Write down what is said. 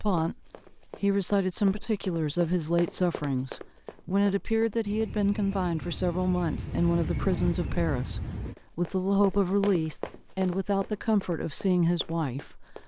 Pont, he recited some particulars of his late sufferings, when it appeared that he had been confined for several months in one of the prisons of Paris, with little hope of release, and without the comfort of seeing his wife,